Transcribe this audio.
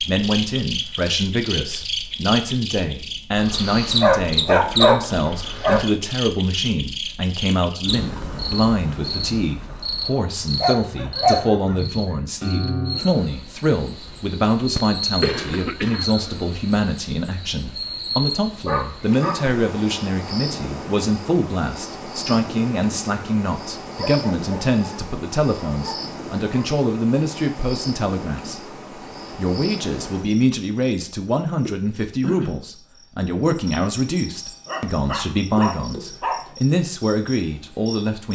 Men went in, fresh and vigorous, night and day, and night and day they threw themselves into the terrible machine, and came out limp, blind with fatigue, hoarse and filthy, to fall on the floor and sleep. Smolny thrilled with the boundless vitality of inexhaustible humanity in action. On the top floor, the Military Revolutionary Committee was in full blast, striking and slacking not. The government intends to put the telephones under control of the Ministry of Posts and Telegraphs. Your wages will be immediately raised to 150 rubles, and your working hours reduced. Bygones should be bygones. In this were agreed all the left-wing